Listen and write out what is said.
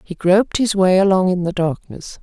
He groped his way along in the darkness.